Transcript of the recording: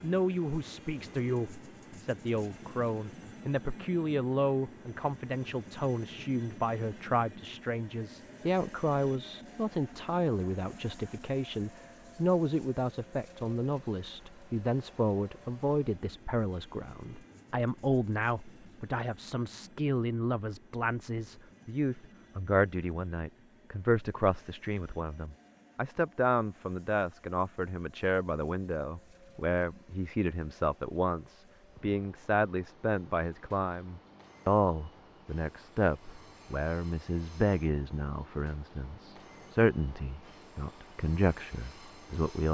Know you who speaks to you, said the old crone, in the peculiar low and confidential tone assumed by her tribe to strangers. The outcry was not entirely without justification, nor was it without effect on the novelist, who thenceforward avoided this perilous ground. I am old now, but I have some skill in lovers' glances. The youth, on guard duty one night, conversed across the stream with one of them. I stepped down from the desk and offered him a chair by the window, where he seated himself at once, being sadly spent by his climb. Oh, the next step, where Mrs. Begg is now, for instance. Certainty, not conjecture, is what we